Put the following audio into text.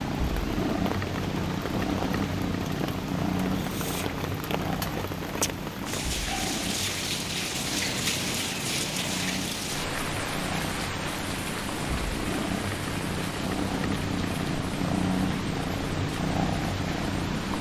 (no speech)